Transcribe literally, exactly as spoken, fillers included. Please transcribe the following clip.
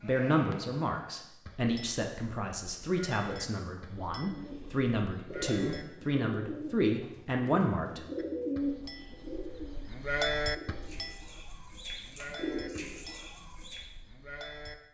bear numbers or marks, and each set comprises three tablets numbered one, three numbered two, three numbered three, and one marked